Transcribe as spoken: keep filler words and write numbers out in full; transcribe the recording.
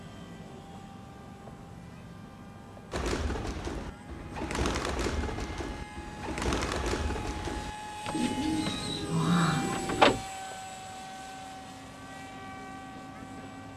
(no speech)